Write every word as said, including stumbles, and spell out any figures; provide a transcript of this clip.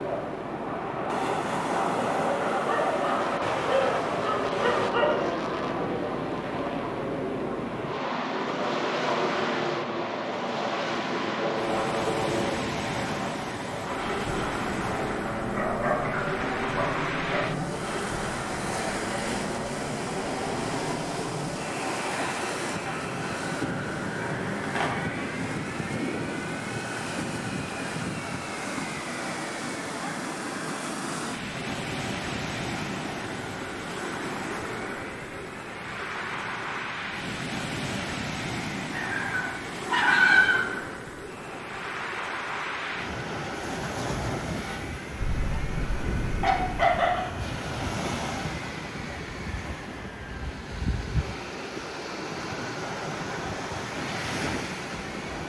(no speech)